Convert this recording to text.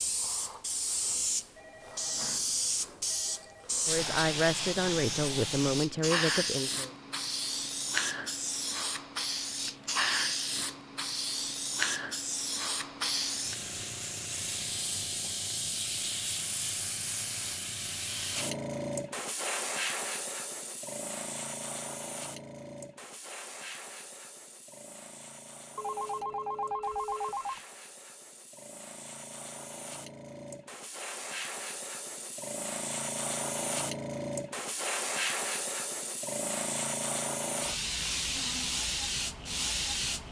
His eye rested on Rachel with a momentary look of interest.